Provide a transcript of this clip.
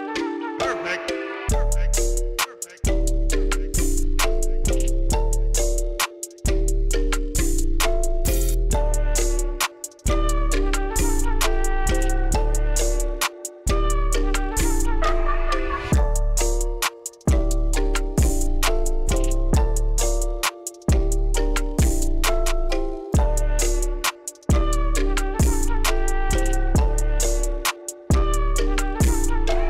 (no speech)